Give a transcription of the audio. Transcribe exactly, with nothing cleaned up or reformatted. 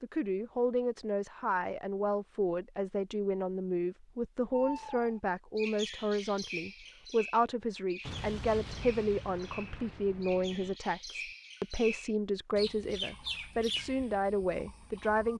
the kudu holding its nose high and well forward as they do when on the move, with the horns thrown back almost horizontally, was out of his reach and galloped heavily on, completely ignoring his attacks. The pace seemed as great as ever, but it soon died away, the driving